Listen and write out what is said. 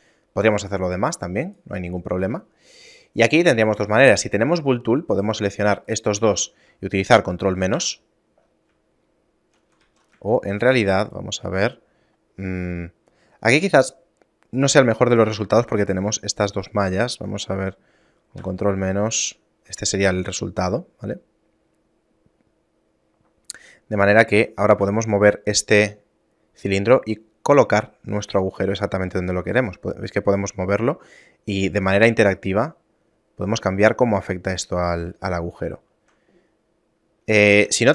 Podríamos hacer lo demás también, no hay ningún problema. Y aquí tendríamos dos maneras. Si tenemos Bull Tool, podemos seleccionar estos dos y utilizar control menos. O en realidad, vamos a ver, aquí quizás no sea el mejor de los resultados porque tenemos estas dos mallas. Vamos a ver, con control menos, este sería el resultado, ¿vale? De manera que ahora podemos mover este cilindro y colocar nuestro agujero exactamente donde lo queremos. Veis que podemos moverlo y de manera interactiva podemos cambiar cómo afecta esto al agujero. Si no